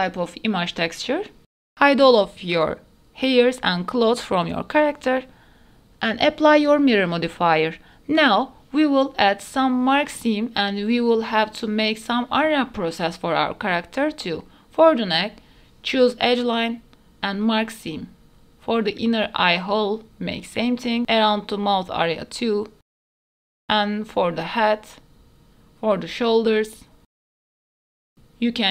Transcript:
type of image texture, hide all of your hairs and clothes from your character, and apply your mirror modifier. Now we will add some mark seam and we will have to make some unwrap process for our character too. For the neck, choose edge line and mark seam. For the inner eye hole, make same thing around the mouth area too. And for the head, for the shoulders, you can